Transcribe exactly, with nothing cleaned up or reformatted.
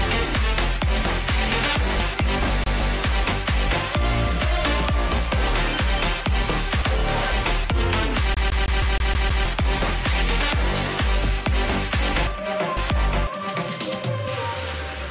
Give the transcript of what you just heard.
(no speech)